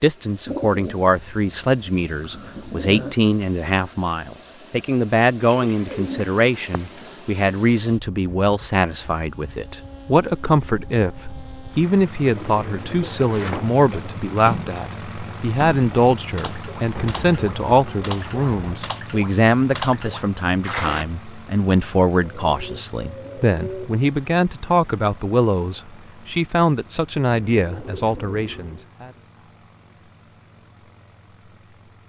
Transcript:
Distance, according to our 3 sledge meters, was 18.5 miles. Taking the bad going into consideration, we had reason to be well satisfied with it. What a comfort if, even if he had thought her too silly and morbid to be laughed at, he had indulged her and consented to alter those rooms. We examined the compass from time to time and went forward cautiously. Then, when he began to talk about the willows, she found that such an idea as alterations had